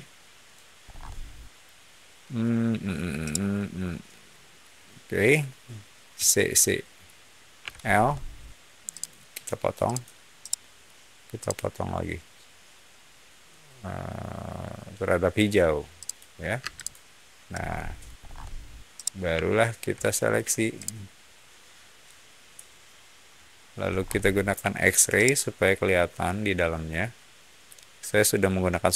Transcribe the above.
Oke, C, L, kita potong lagi terhadap hijau ya. Nah, barulah kita seleksi, lalu kita gunakan X-ray supaya kelihatan di dalamnya. Saya sudah menggunakan